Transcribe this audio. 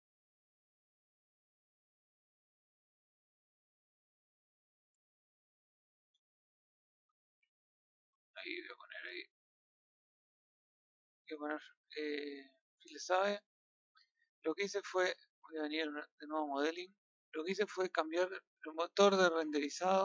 Ahí voy a poner ahí. Voy a poner FileSabe. Lo que hice fue, voy a venir de nuevo a Modeling. Lo que hice fue cambiar el motor de renderizado